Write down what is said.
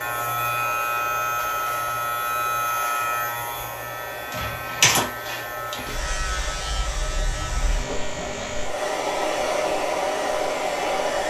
(no speech)